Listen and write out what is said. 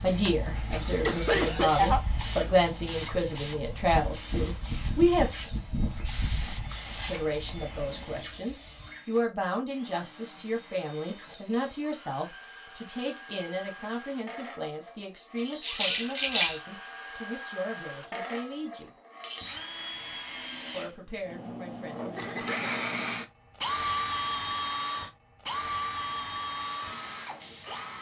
"My dear," observed Mr. Micawber, but glancing inquisitively at Traddles, too, "we have consideration of those questions. You are bound in justice to your family, if not to yourself, to take in at a comprehensive glance the extremest point in the horizon to which your abilities may lead you." Or prepared for my friend.